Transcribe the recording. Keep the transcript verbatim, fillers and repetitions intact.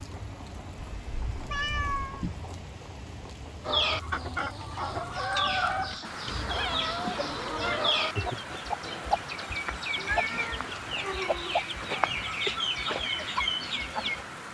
(no speech)